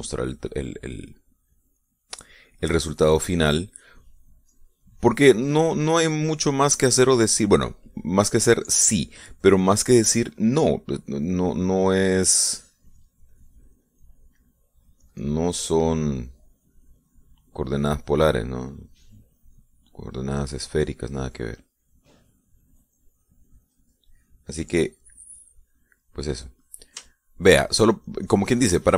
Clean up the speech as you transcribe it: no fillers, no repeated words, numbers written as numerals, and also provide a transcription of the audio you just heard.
mostrar el resultado final, porque no hay mucho más que hacer o decir. Bueno, más que hacer sí, pero más que decir no son coordenadas polares, ¿no? Coordenadas esféricas, nada que ver. Así que, pues eso. Vea, solo como quien dice, para